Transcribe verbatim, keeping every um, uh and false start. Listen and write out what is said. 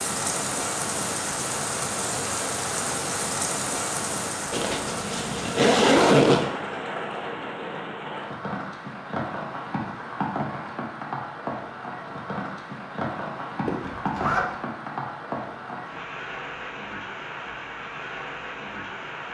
(no speech)